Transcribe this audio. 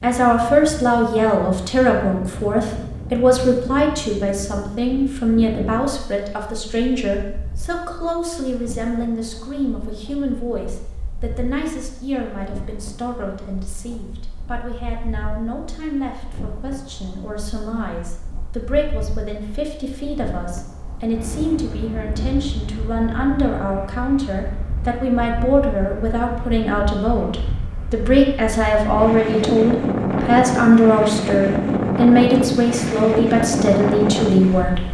As our first loud yell of terror broke forth, it was replied to by something from near the bowsprit of the stranger, so closely resembling the scream of a human voice that the nicest ear might have been startled and deceived. But we had now no time left for question or surmise. The brig was within 50 feet of us, and it seemed to be her intention to run under our counter that we might board her without putting out a boat. The brig, as I have already told, passed under our stern and made its way slowly but steadily to leeward.